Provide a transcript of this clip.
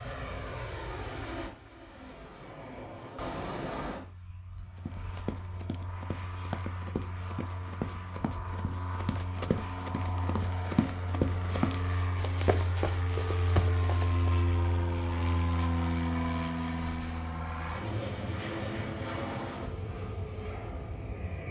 (no speech)